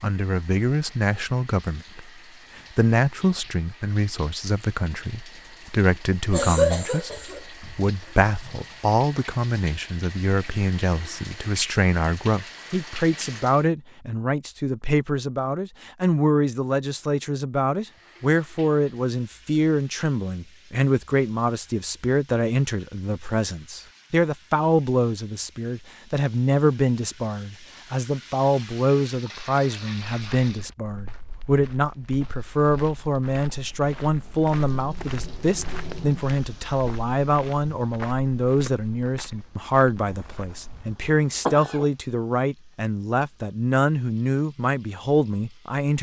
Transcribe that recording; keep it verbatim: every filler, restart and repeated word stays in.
under a vigorous national government, the natural strength and resources of the country, directed to a common interest, would baffle all the combinations of European jealousy to restrain our growth. He prates about it, and writes to the papers about it, and worries the legislatures about it. Wherefore it was in fear and trembling, and with great modesty of spirit, that I entered the presence. They are the foul blows of the spirit that have never been disbarred, as the foul blows of the prize ring have been disbarred. Would it not be preferable for a man to strike one full on the mouth with his fist, than for him to tell a lie about one, or malign those that are nearest and hard by the place, and peering stealthily to the right and left, that none who knew might behold me, I entered